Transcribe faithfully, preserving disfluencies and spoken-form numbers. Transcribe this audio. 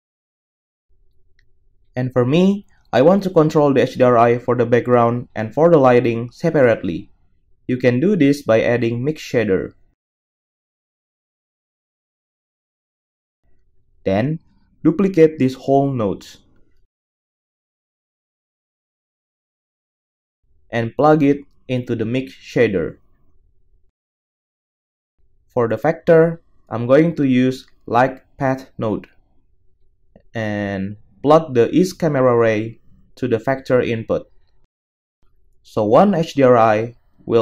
And for me, I want to control the H D R I for the background and for the lighting separately. You can do this by adding Mix Shader. Then, duplicate these whole nodes and plug it into the Mix Shader. For the vector, I'm going to use Light Path node and plug the East camera ray to the vector input. So one H D R I will